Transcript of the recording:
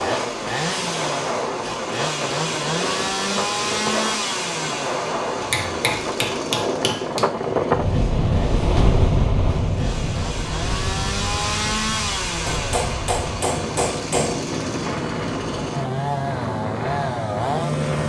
(no speech)